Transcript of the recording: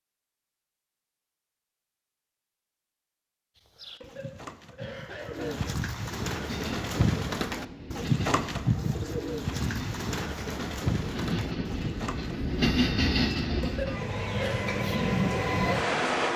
(no speech)